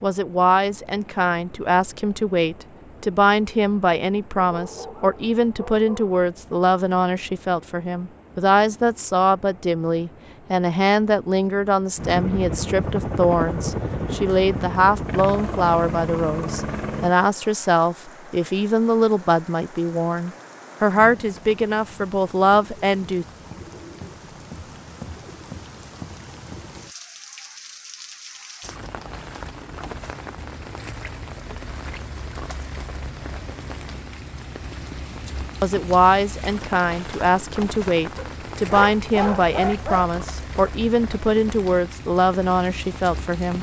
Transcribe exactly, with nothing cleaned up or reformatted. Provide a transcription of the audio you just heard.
Was it wise and kind to ask him to wait, to bind him by any promise, or even to put into words the love and honor she felt for him? With eyes that saw but dimly, and a hand that lingered on the stem he had stripped of thorns, she laid the half-blown flower by the rose, and asked herself if even the little bud might be worn. Her heart is big enough for both love and duty. Was it wise and kind to ask him to wait, to bind him by any promise, or even to put into words the love and honor she felt for him?